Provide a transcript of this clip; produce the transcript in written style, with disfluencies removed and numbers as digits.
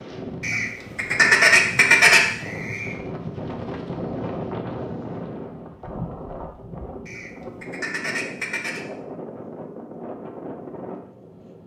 (no speech)